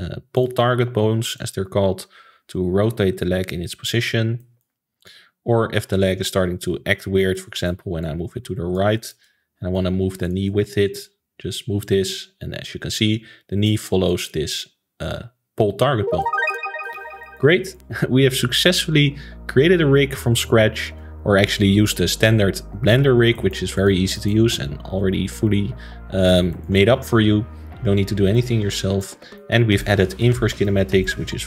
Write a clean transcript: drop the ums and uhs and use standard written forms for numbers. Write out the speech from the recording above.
pull target bones, as they're called, to rotate the leg in its position. Or if the leg is starting to act weird, for example, when I move it to the right and I want to move the knee with it, just move this. And as you can see, the knee follows this pull target bone. Great, we have successfully created a rig from scratch, or actually used a standard Blender rig, which is very easy to use and already fully made up for you. You don't need to do anything yourself. And we've added inverse kinematics, which is